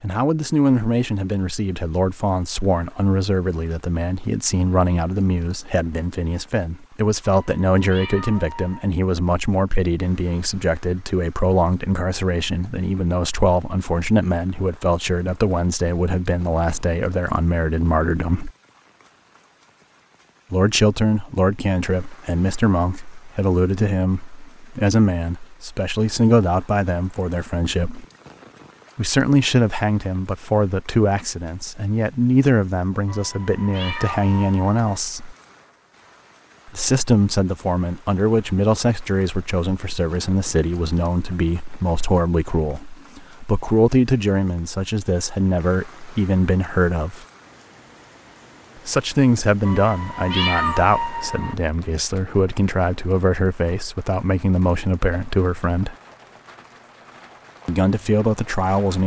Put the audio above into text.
And how would this new information have been received had Lord Fawn sworn unreservedly that the man he had seen running out of the mews had been Phineas Finn? It was felt that no jury could convict him, and he was much more pitied in being subjected to a prolonged incarceration than even those 12 unfortunate men who had felt sure that the Wednesday would have been the last day of their unmerited martyrdom. Lord Chiltern, Lord Cantrip, and Mr. Monk had alluded to him as a man specially singled out by them for their friendship. We certainly should have hanged him but for the 2 accidents, and yet neither of them brings us a bit nearer to hanging anyone else. The system, said the foreman, under which Middlesex juries were chosen for service in the city was known to be most horribly cruel. But cruelty to jurymen such as this had never even been heard of. Such things have been done, I do not doubt, said Madame Goesler, who had contrived to avert her face without making the motion apparent to her friend. Begun to feel that the trial was an